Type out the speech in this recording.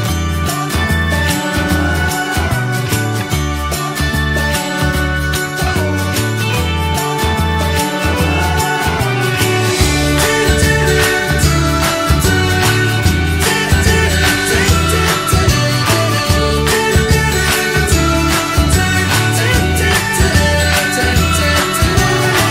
(no speech)